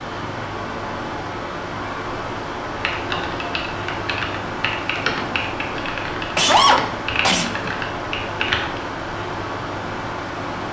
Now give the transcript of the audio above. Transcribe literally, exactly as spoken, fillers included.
(no speech)